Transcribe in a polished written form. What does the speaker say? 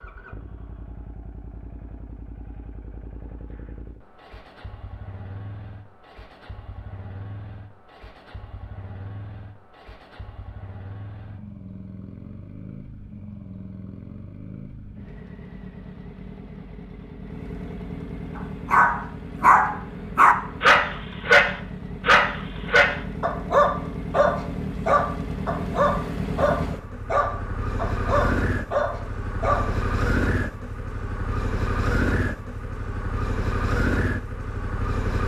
(no speech)